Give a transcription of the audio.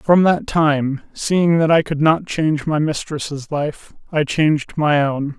From that time, seeing that I could not change my mistress's life, I changed my own.